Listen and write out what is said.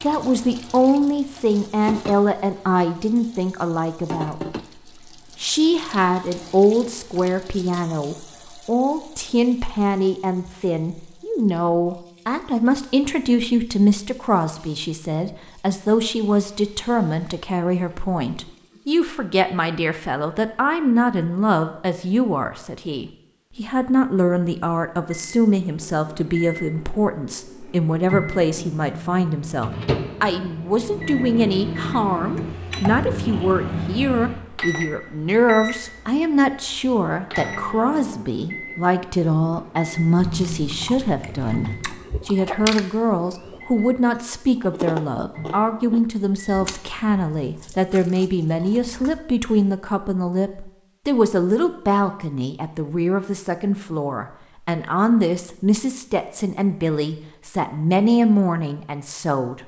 That was the only thing Aunt Ella and I didn't think alike about. She had an old square piano, all tin-panny and thin, you know. "And I must introduce you to Mr. Crosby," she said, as though she was determined to carry her point. "You forget, my dear fellow, that I'm not in love, as you are," said he. He had not learned the art of assuming himself to be of importance in whatever place he might find himself. "I wasn't doing any harm. Not if you weren't here with your nerves." I am not sure that Crosby liked it all as much as he should have done. She had heard of girls who would not speak of their love, arguing to themselves cannily that there may be many a slip between the cup and the lip. There was a little balcony at the rear of the second floor, and on this Mrs. Stetson and Billy sat many a morning and sewed.